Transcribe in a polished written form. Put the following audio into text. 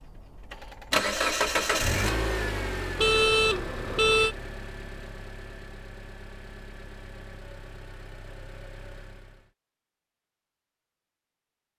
(no speech)